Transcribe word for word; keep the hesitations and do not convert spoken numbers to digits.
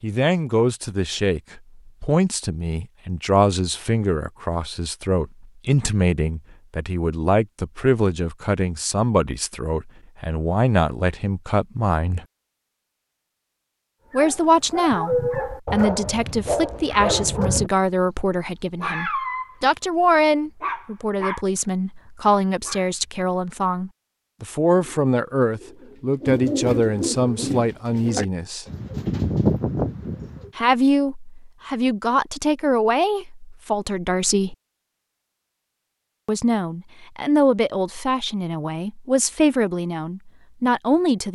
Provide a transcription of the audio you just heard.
He then goes to the sheikh, points to me, and draws his finger across his throat, intimating that he would like the privilege of cutting somebody's throat, and why not let him cut mine. "Where's the watch now?" And the detective flicked the ashes from a cigar the reporter had given him. "Doctor Warren," reported the policeman, calling upstairs to Carol and Fong. The four from the earth looked at each other in some slight uneasiness. Have you, have you got to take her away?" faltered Darcy. Was known, and though a bit old-fashioned in a way, was favorably known, not only to the